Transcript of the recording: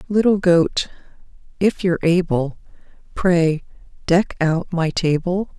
Little goat, if you're able, pray, deck out my table.